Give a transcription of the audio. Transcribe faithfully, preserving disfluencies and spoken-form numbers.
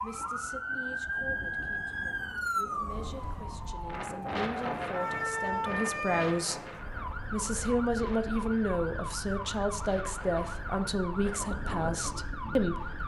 Mister Sidney H. Corbett came to him with measured questionings, and brooding thought stamped on his brows. Missus Hilmer did not even know of Sir Charles Dyke's death until weeks had passed. Him,